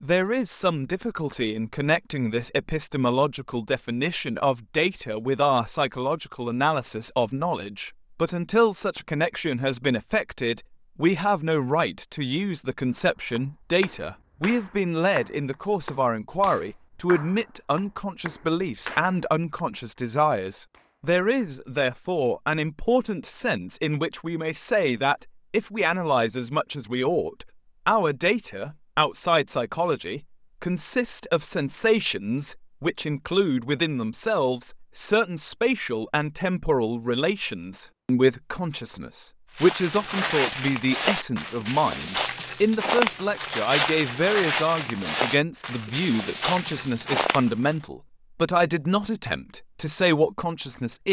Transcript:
There is some difficulty in connecting this epistemological definition of data with our psychological analysis of knowledge, but until such a connection has been effected, we have no right to use the conception data. We have been led in the course of our inquiry to admit unconscious beliefs and unconscious desires. There is, therefore, an important sense in which we may say that, if we analyze as much as we ought, our data, outside psychology, consist of sensations which include within themselves certain spatial and temporal relations with consciousness, which is often thought to be the essence of mind. In the first lecture, I gave various arguments against the view that consciousness is fundamental, but I did not attempt to say what consciousness